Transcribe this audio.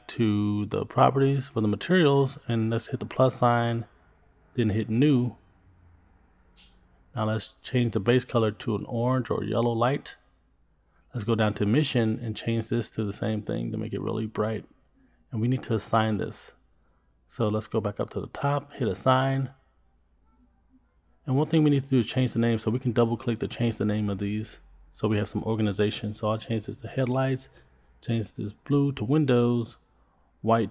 to the properties for the materials, and let's hit the plus sign, then hit new. Now let's change the base color to an orange or yellow light. Let's go down to emission and change this to the same thing to make it really bright. And we need to assign this. So let's go back up to the top, hit assign. And one thing we need to do is change the name, so we can double click to change the name of these so we have some organization. So I'll change this to headlights, change this blue to windows, white